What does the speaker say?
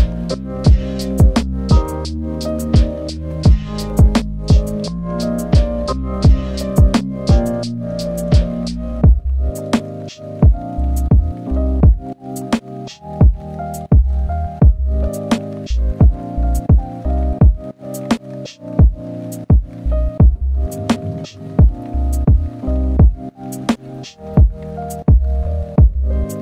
(no speech)